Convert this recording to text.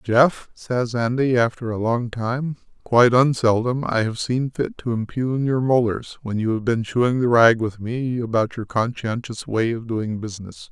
"Jeff," says Andy after a long time, "quite unseldom I have seen fit to impugn your molars when you have been chewing the rag with me about your conscientious way of doing business.